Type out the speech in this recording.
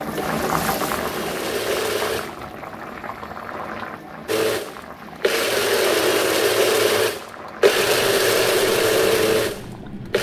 (no speech)